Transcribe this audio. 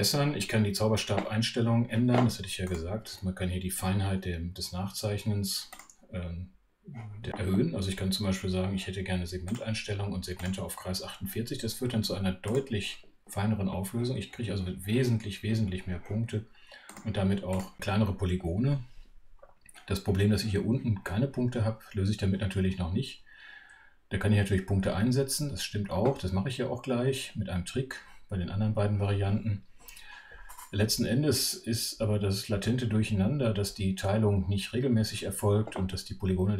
Ich kann die Zauberstab-Einstellungen ändern, das hatte ich ja gesagt. Man kann hier die Feinheit des Nachzeichnens erhöhen. Also ich kann zum Beispiel sagen, ich hätte gerne Segmenteinstellungen und Segmente auf Kreis 48. Das führt dann zu einer deutlich feineren Auflösung. Ich kriege also wesentlich mehr Punkte und damit auch kleinere Polygone. Das Problem, dass ich hier unten keine Punkte habe, löse ich damit natürlich noch nicht. Da kann ich natürlich Punkte einsetzen, das stimmt auch. Das mache ich ja auch gleich mit einem Trick bei den anderen beiden Varianten. Letzten Endes ist aber das latente Durcheinander, dass die Teilung nicht regelmäßig erfolgt und dass die Polygone